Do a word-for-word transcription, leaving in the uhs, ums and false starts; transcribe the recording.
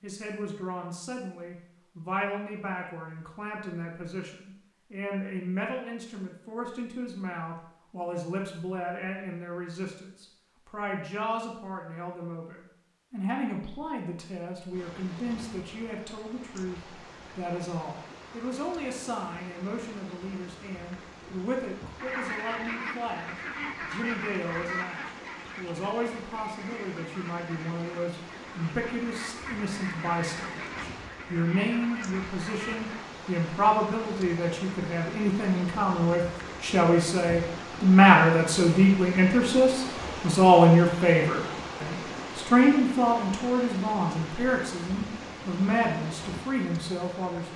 His head was drawn suddenly, violently backward and clamped in that position, and a metal instrument forced into his mouth while his lips bled in their resistance, pried jaws apart and held them open. And having applied the test, we are convinced that you have told the truth. That is all. It was only a sign, a motion of the leader's hand, and with it, quick as a lightning flash, Jimmie Dale was in action. There was always the possibility that you might be one of those ubiquitous, innocent bystanders. Your name, your position, the improbability that you could have anything in common with, shall we say, the matter that so deeply interests us, was all in your favor. Strained and fought and tore his bonds in paroxysm of madness to free himself while their